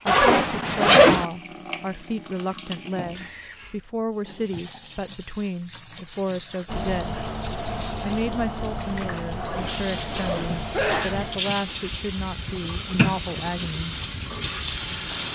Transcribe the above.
Our trusted Shahryar our feet reluctant led. Before were cities, but between The forest of the dead. I made my soul familiar, in prayer extremity, That at the last it should not be In awful agony.